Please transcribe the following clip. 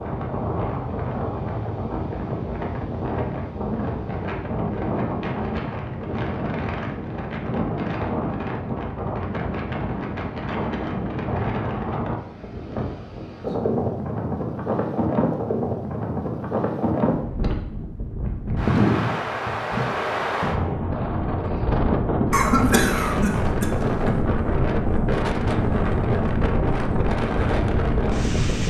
(no speech)